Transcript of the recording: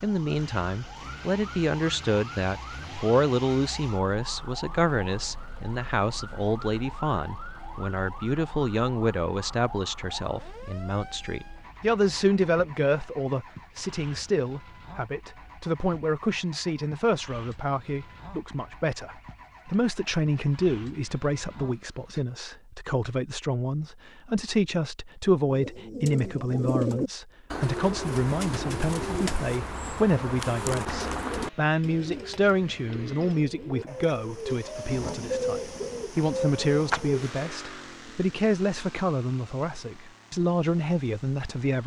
In the meantime, let it be understood that poor little Lucy Morris was a governess in the house of old Lady Fawn, when our beautiful young widow established herself in Mount Street. The others soon developed girth, or the sitting still habit, to the point where a cushioned seat in the first row of the parquet looks much better. The most that training can do is to brace up the weak spots in us, to cultivate the strong ones, and to teach us to avoid inimical environments, and to constantly remind us of the penalty we pay whenever we digress. Band music, stirring tunes, and all music with go to it appeals to this type. He wants the materials to be of the best, but he cares less for colour than the thoracic. It's larger and heavier than that of the average